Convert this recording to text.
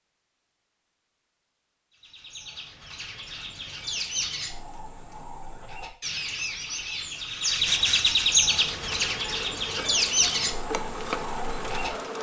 (no speech)